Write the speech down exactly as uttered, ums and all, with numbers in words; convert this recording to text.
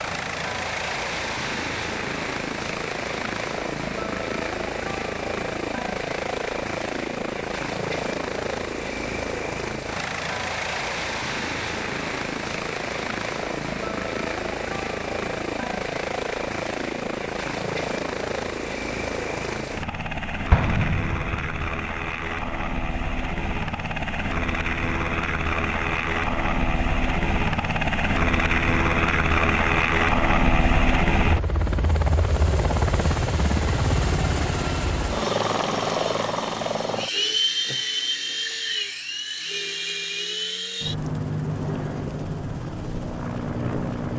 (no speech)